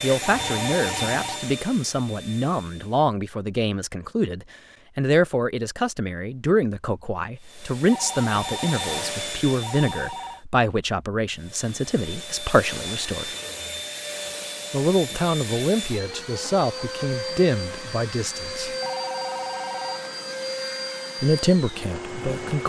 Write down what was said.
The olfactory nerves are apt to become somewhat numbed long before the game is concluded, and therefore it is customary, during the kokwai, to rinse the mouth at intervals with pure vinegar, by which operation sensitivity is partially restored. The little town of Olympia to the south became dimmed by distance. In a timber camp, the